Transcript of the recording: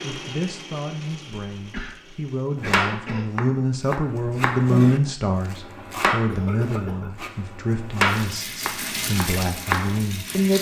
With this thought in his brain, he rode down from the luminous upper world of the moon and stars toward the nether world of drifting mists and black and green.